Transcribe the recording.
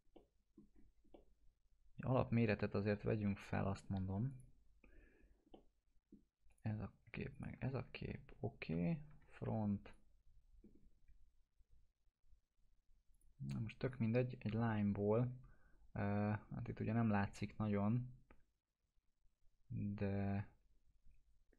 Alapméretet azért vegyünk fel, azt mondom. Ez a kép meg ez a kép, oké. Front. Na most tök mindegy, egy line-ból. Hát itt ugye nem látszik nagyon, de